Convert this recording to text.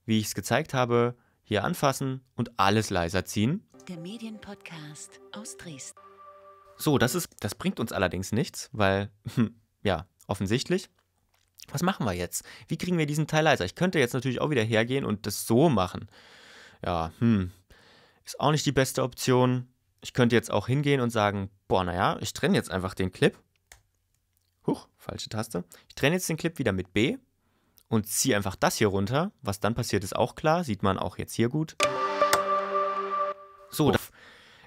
wie ich es gezeigt habe, hier anfassen und alles leiser ziehen. Der Medienpodcast aus Dresden. So, das bringt uns allerdings nichts, weil, ja, offensichtlich. Was machen wir jetzt? Wie kriegen wir diesen Teil leiser? Ich könnte jetzt natürlich auch wieder hergehen und das so machen. Ja, ist auch nicht die beste Option. Ich könnte jetzt auch hingehen und sagen, naja, ich trenne jetzt einfach den Clip. Huch, falsche Taste. Ich trenne jetzt den Clip wieder mit B und ziehe einfach das hier runter. Was dann passiert, ist auch klar. Sieht man auch jetzt hier gut. So,